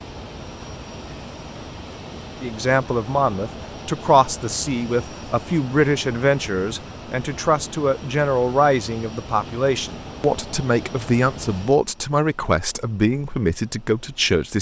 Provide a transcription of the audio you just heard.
The example of Monmouth, to cross the sea with a few British adventurers and to trust to a general rising of the population. What to make of the answer brought to my request of being permitted to go to church this